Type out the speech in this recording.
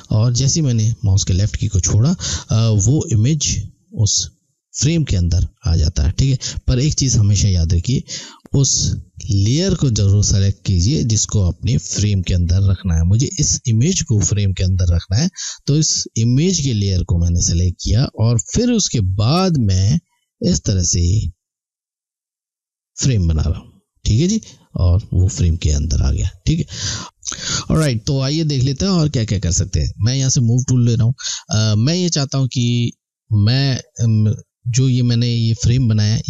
और जैसे मैंने माउस के लेफ्ट की को छोड़ा वो इमेज उस फ्रेम के अंदर आ जाता है, ठीक है। पर एक चीज़ हमेशा याद रखिए, उस लेयर को जरूर सेलेक्ट कीजिए जिसको अपने फ्रेम के अंदर रखना है। मुझे इस इमेज को फ्रेम के अंदर रखना है, तो इस इमेज के लेयर को मैंने सेलेक्ट किया और फिर उसके बाद मैं इस तरह से फ्रेम बना रहा हूँ, ठीक है जी, और वो फ्रेम के अंदर आ गया, ठीक है। ऑलराइट, तो आइए देख लेते हैं और क्या क्या कर सकते हैं। मैं यहाँ से मूव टूल ले रहा हूँ। मैं ये चाहता हूँ कि मैं जो मैंने ये फ्रेम बनाया